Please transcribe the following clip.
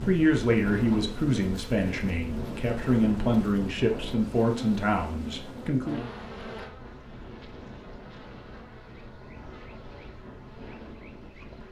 3 years later, he was cruising the Spanish Main, capturing and plundering ships and forts and towns.